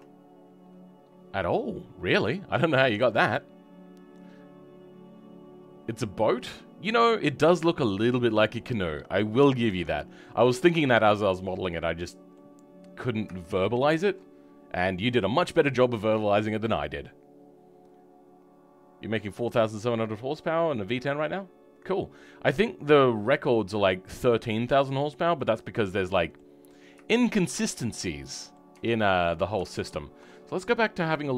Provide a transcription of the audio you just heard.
At all? Really? I don't know how you got that. It's a boat? You know, it does look a little bit like a canoe. I will give you that. I was thinking that as I was modeling it, I just couldn't verbalize it. And you did a much better job of verbalizing it than I did. You're making 4,700 horsepower and a V10 right now? Cool. I think the records are like 13,000 horsepower, but that's because there's like inconsistencies in the whole system. So let's go back to having a